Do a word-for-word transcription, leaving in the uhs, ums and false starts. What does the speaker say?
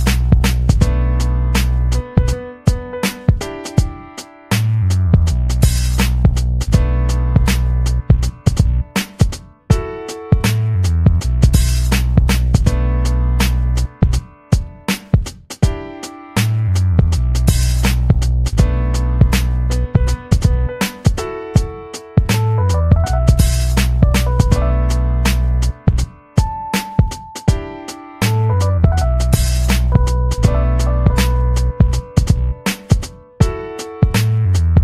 (no speech)